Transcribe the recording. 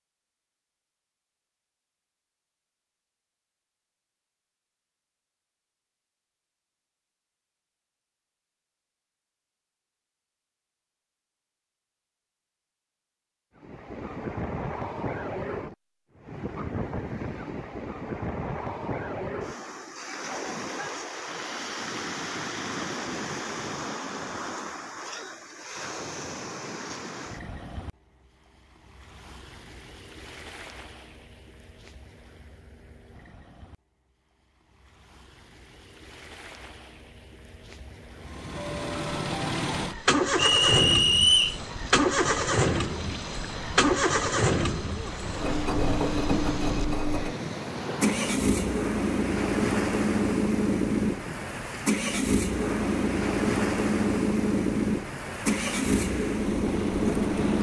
(no speech)